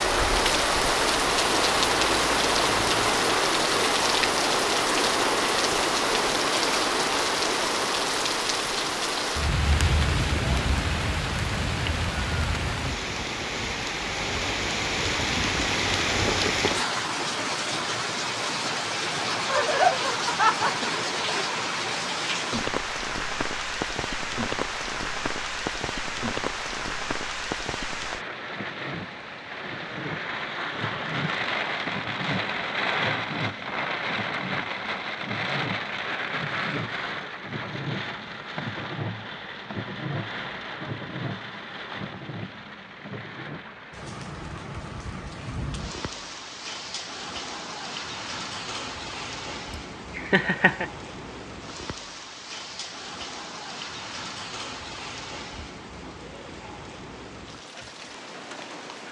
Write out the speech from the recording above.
(no speech)